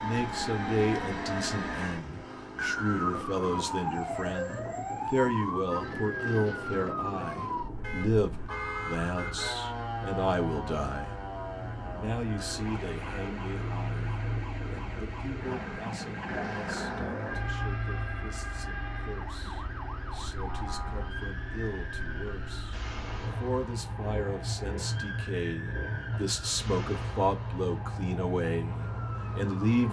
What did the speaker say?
Make someday a decent end, shrewder fellows than your friend. Fare you well, for ill fare I. Live, Lance, and I will die. Now you see they hang me high, and the people passing by stop to shake their fists and curse. So 'tis come from ill to worse. Before this fire of sense decay, this smoke of thought blow clean away, and leave